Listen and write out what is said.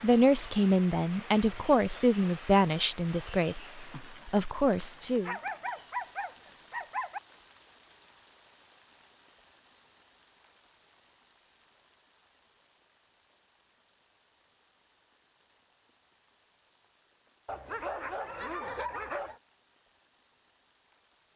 The nurse came in then, and of course Susan was banished in disgrace. Of course, too.